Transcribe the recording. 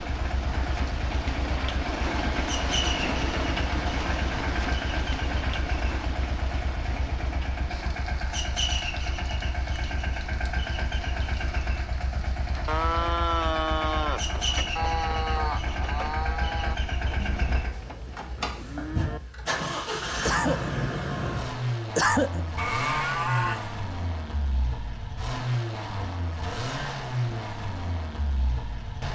(no speech)